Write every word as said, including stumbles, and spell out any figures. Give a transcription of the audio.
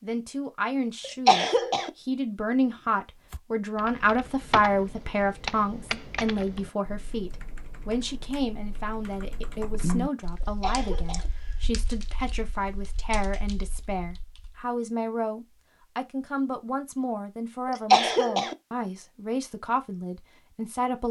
Then two iron shoes, heated burning hot, were drawn out of the fire with a pair of tongs and laid before her feet. When she came and found that it, it was Snowdrop, alive again, she stood petrified with terror and despair. "How is my roe? I can come but once more, then forever must go." Eyes raised the coffin lid and sat up